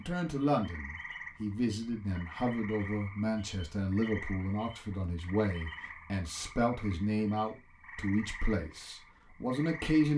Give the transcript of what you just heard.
returned to London, he visited and hovered over Manchester and Liverpool and Oxford on his way, and spelt his name out to each place. Was an occasion